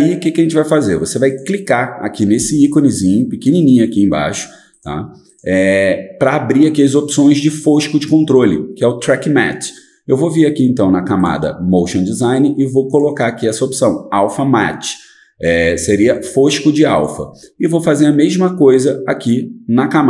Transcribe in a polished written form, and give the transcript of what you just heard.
E o que a gente vai fazer? Você vai clicar aqui nesse íconezinho pequenininho aqui embaixo, tá? Para abrir aqui as opções de fosco de controle, que é o Track Matte. Eu vou vir aqui então na camada Motion Design e vou colocar aqui essa opção, Alpha Matte. Seria fosco de alfa. E vou fazer a mesma coisa aqui na camada